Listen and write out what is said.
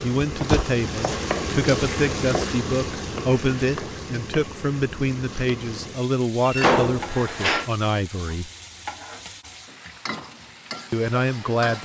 He went to the table, took up a thick dusty book, opened it, and took from between the pages a little watercolor portrait on ivory. And I am glad